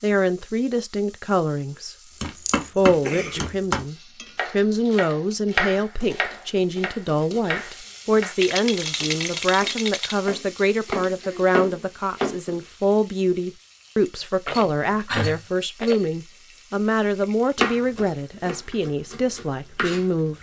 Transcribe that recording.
They are in 3 distinct colourings: full rich crimson, crimson rose, and pale pink, changing to dull white. Towards the end of June the bracken that covers the greater part of the ground of the copse is in full beauty, groups for colour after their first blooming, a matter the more to be regretted as peonies dislike being moved.